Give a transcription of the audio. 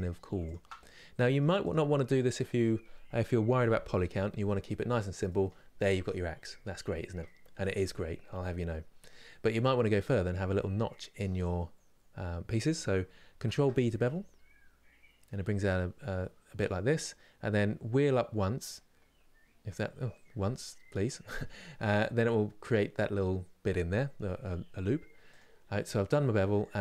of cool. Now you might not want to do this if you're worried about poly count and you want to keep it nice and simple. There you've got your axe. That's great, isn't it? And it is great, I'll have you know. But you might want to go further and have a little notch in your pieces. So Control B to bevel, and it brings out a bit like this, and then wheel up once, once please, then it will create that little bit in there, a loop. So I've done my bevel,